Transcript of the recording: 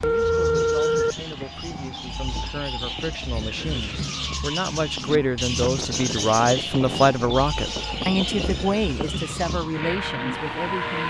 Previously from the current of our frictional machines were not much greater than those to be derived from the flight of a rocket. Scientific way is to sever relations with everything.